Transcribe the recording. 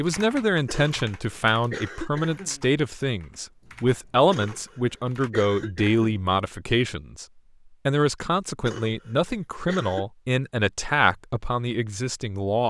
It was never their intention to found a permanent state of things, with elements which undergo daily modifications, and there is consequently nothing criminal in an attack upon the existing law.